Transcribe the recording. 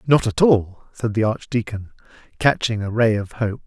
"Not at all," said the Archdeacon, catching a ray of hope.